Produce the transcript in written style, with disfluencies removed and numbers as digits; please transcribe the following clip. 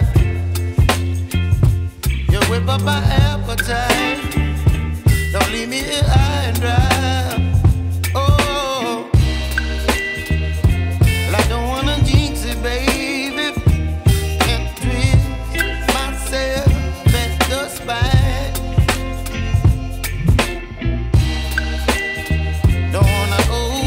You whip up my appetite. Don't leave me here high and dry. Oh, well, I don't wanna jinx it, baby, and twist myself at the spine. Don't wanna